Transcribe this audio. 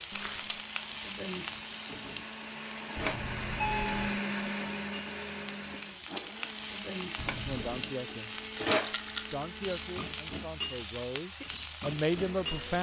Dankie ek. Dankie as jy instaan vir Rose. En made them a profound